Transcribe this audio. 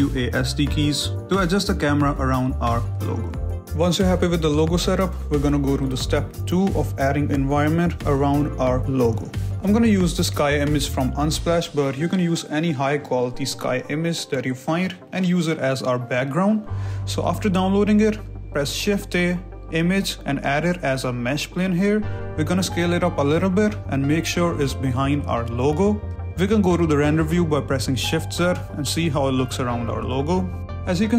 WASD keys to adjust the camera around our logo. Once you're happy with the logo setup, we're going to go to the step 2 of adding environment around our logo. I'm going to use the sky image from Unsplash, but you can use any high quality sky image that you find and use it as our background. So after downloading it, press Shift-A, image, and add it as a mesh plane here. We're going to scale it up a little bit and make sure it's behind our logo. We can go to the render view by pressing Shift-Z and see how it looks around our logo. As you can